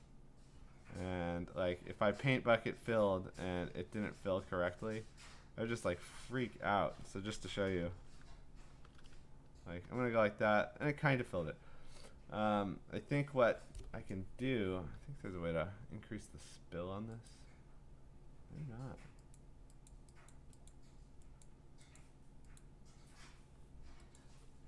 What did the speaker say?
And like if my paint bucket filled and it didn't fill correctly, I would just like freak out. So just to show you, like I'm gonna go like that, and it kind of filled it. I think what I can do, I think there's a way to increase the spill on this. Maybe not.